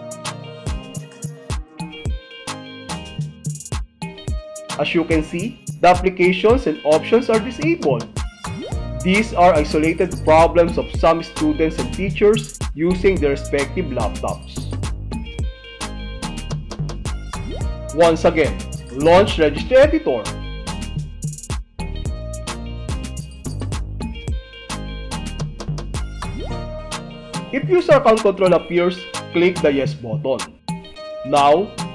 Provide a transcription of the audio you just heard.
As you can see, the applications and options are disabled. These are isolated problems of some students and teachers using their respective laptops. Once again, launch Registry Editor. If user account control appears, click the Yes button. Now,